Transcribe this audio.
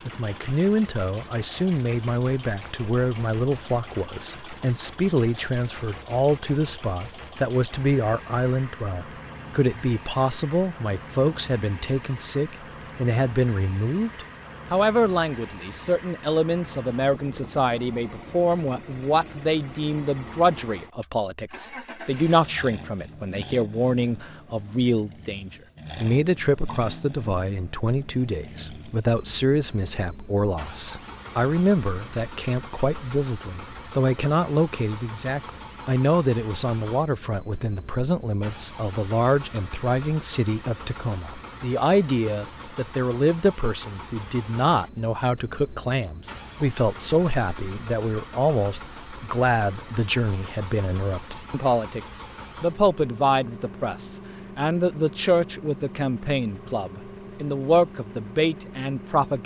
With my canoe in tow, I soon made my way back to where my little flock was, and speedily transferred all to the spot that was to be our island dwelling. Could it be possible my folks had been taken sick and had been removed? However languidly certain elements of American society may perform what they deem the drudgery of politics, they do not shrink from it when they hear warning of real danger. We made the trip across the divide in 22 days, without serious mishap or loss. I remember that camp quite vividly, though I cannot locate it exactly. I know that it was on the waterfront within the present limits of the large and thriving city of Tacoma. The idea that there lived a person who did not know how to cook clams. We felt so happy that we were almost glad the journey had been interrupted. In politics, the pulpit vied with the press, and the church with the campaign club, in the work of debate and propaganda.